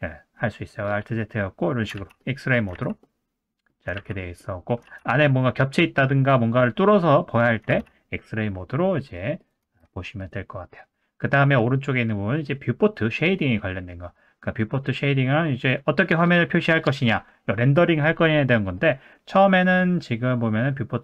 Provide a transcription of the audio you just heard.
할 수 있어요. Alt Z 해갖고 이런 식으로 엑스레이 모드로 자 이렇게 되어 있었고 안에 뭔가 겹쳐 있다든가 뭔가를 뚫어서 봐야 할 때 엑스레이 모드로 이제 보시면 될 것 같아요. 그 다음에 오른쪽에 있는 부분은 이제 뷰포트 쉐이딩에 관련된 거. 그러니까 뷰포트 쉐이딩은 이제 어떻게 화면을 표시할 것이냐, 렌더링 할 거냐에 대한 건데 처음에는 지금 보면은 뷰포트